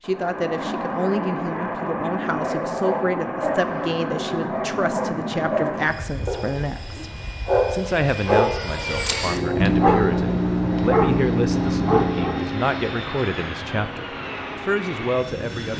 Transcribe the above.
She thought that if she could only get him to their own house, he was so great at the step game that she would trust to the chapter of accents for the next. Since I have announced myself farmer and a Puritan, let me here list the soliloquy that does not get recorded in this chapter. It refers as well to every other